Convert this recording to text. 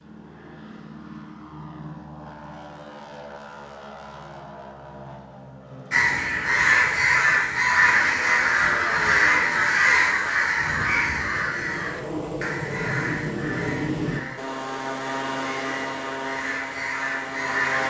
(no speech)